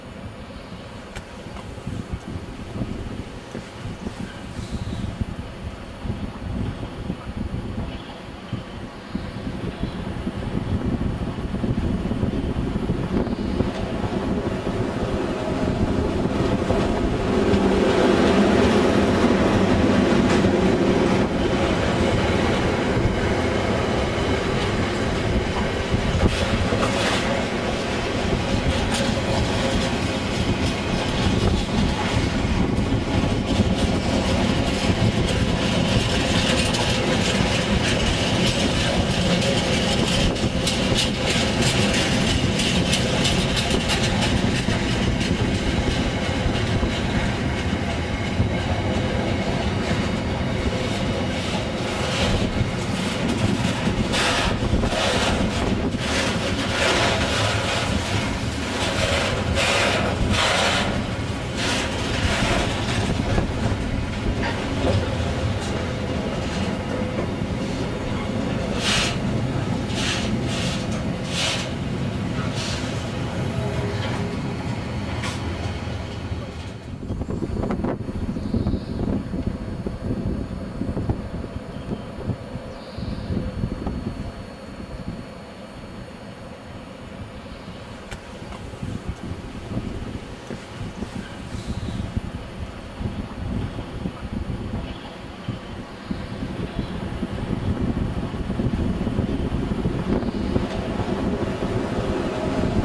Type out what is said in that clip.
(no speech)